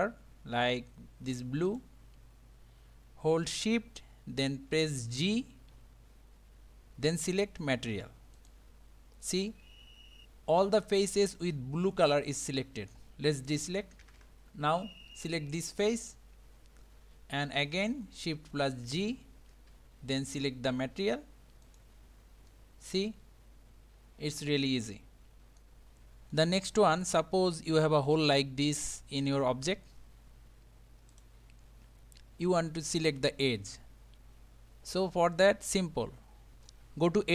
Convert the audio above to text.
like this blue, hold shift, then press G, then select material. See, all the faces with blue color is selected. Let's deselect. Now select this face and again shift plus G, then select the material. See, it's really easy. The next one, suppose you have a hole like this in your object. You want to select the edge. So for that, simple. Go to